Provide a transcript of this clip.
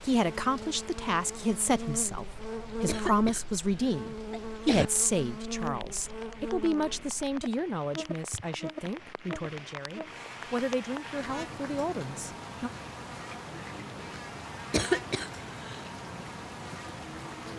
He had accomplished the task he had set himself. His promise was redeemed. He had saved Charles. It will be much the same to your knowledge, miss, I should think, retorted Jerry, whether they drink your health or the Aldens.